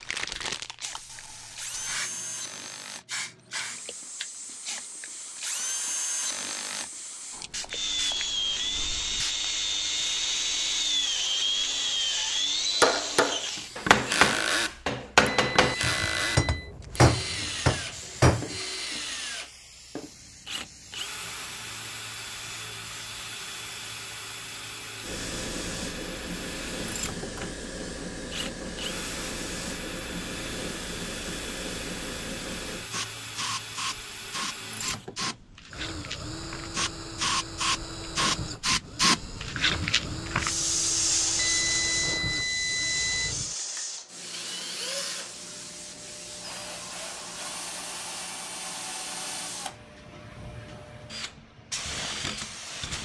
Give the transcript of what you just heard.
(no speech)